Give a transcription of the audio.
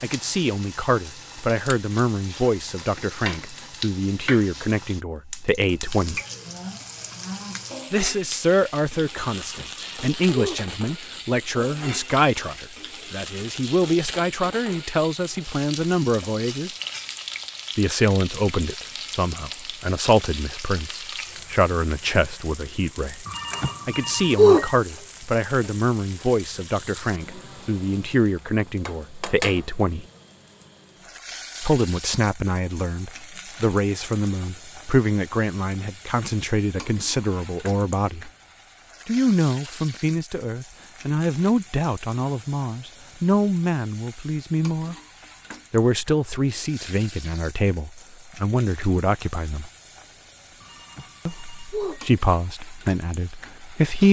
I could see only Carter, but I heard the murmuring voice of Dr. Frank through the interior connecting door to A20. "This is Sir Arthur Coniston, an English gentleman, lecturer and sky trotter. That is, he will be a sky trotter. He tells us he plans a number of voyages." The assailant opened it, somehow, and assaulted Miss Prince. Shot her in the chest with a heat ray. I could see only Carter, but I heard the murmuring voice of Dr. Frank through the interior connecting door to A20. Told him what Snap and I had learned. The rays from the moon, proving that Grantline had concentrated a considerable ore body. "Do you know, from Venus to Earth, and I have no doubt on all of Mars, no man will please me more." There were still 3 seats vacant at our table. I wondered who would occupy them. She paused, then added, "If he